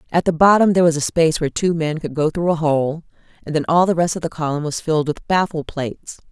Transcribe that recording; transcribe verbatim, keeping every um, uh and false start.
At the bottom, there was a space where two men could go through a hole, and then all the rest of the column was filled with baffle plates.